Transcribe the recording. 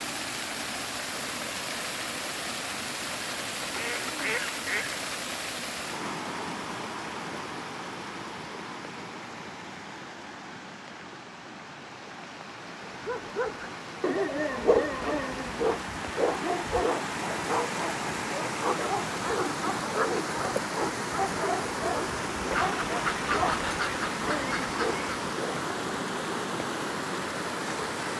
(no speech)